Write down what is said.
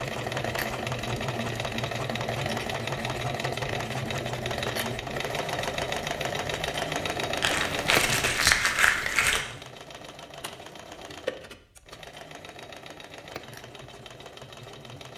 (no speech)